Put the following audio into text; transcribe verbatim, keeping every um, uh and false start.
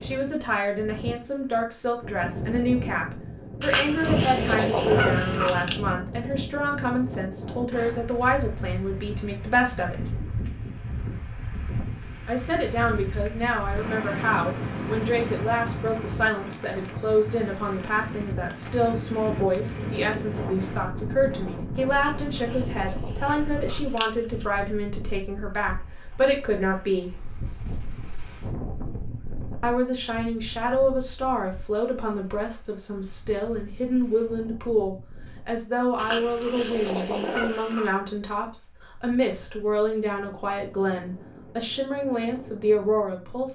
She was attired in a handsome dark silk dress and a new cap. Her anger had had time to cool down in the last month, and her strong common sense told her that the wiser plan would be to make the best of it. I set it down because now I remember how, when Drake at last broke the silence that had closed in upon the passing of that still small voice, the essence of these thoughts occurred to me. He laughed and shook his head, telling her that she wanted to bribe him into taking her back, but it could not be. I were the shining shadow of a star afloat upon the breast of some still and hidden woodland pool, as though I were a little wind dancing among the mountain tops, a mist whirling down a quiet glen, a shimmering lance of the aurora pulsing